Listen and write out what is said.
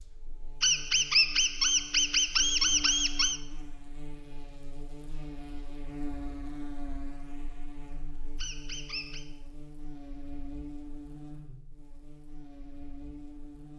(no speech)